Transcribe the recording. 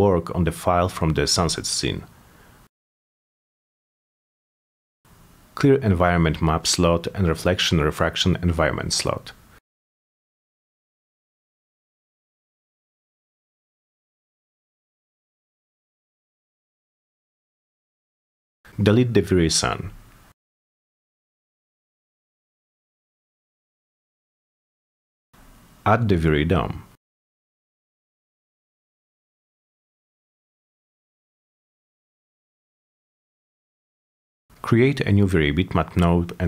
work on the file from the sunset scene. Clear environment map slot and reflection-refraction environment slot. Delete the ViriSun. Add the ViriDOM. Create a new Viri bitmap node and